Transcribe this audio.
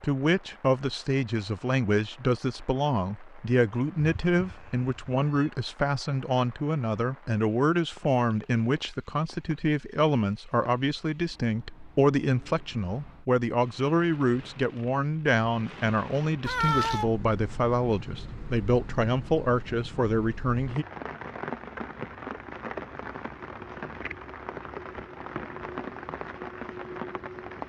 To which of the stages of language does this belong? The agglutinative, in which one root is fastened on to another, and a word is formed in which the constitutive elements are obviously distinct, or the inflectional, where the auxiliary roots get worn down and are only distinguishable by the philologist. They built triumphal arches for their returning